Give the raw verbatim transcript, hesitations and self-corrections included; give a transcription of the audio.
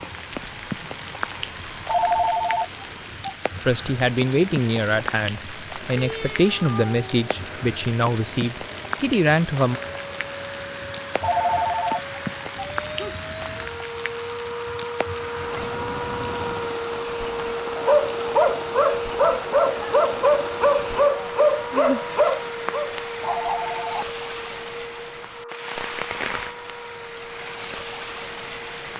Rusty had been waiting near at hand, in expectation of the message which he now received. Kitty ran to him.